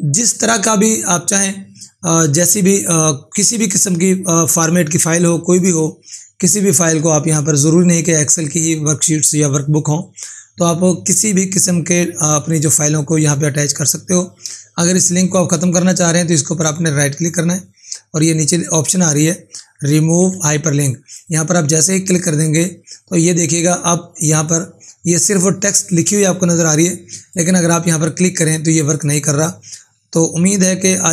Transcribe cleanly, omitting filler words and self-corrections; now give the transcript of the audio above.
जिस तरह का भी आप चाहें, जैसी भी किसी भी किस्म की फॉर्मेट की फ़ाइल हो, कोई भी हो, किसी भी फ़ाइल को आप यहाँ पर, ज़रूरी नहीं कि एक्सेल की ही वर्कशीट्स या वर्कबुक हों, तो आप किसी भी किस्म के अपनी जो फाइलों को यहाँ पे अटैच कर सकते हो। अगर इस लिंक को आप ख़त्म करना चाह रहे हैं तो इसके ऊपर आपने राइट क्लिक करना है और ये नीचे ऑप्शन आ रही है रिमूव हाइपरलिंक। यहाँ पर आप जैसे ही क्लिक कर देंगे तो ये देखिएगा, अब यहाँ पर ये सिर्फ टेक्स्ट लिखी हुई आपको नज़र आ रही है, लेकिन अगर आप यहाँ पर क्लिक करें तो ये वर्क नहीं कर रहा। तो उम्मीद है कि